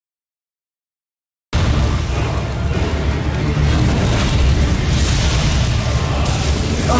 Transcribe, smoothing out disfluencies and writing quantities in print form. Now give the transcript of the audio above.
(no speech)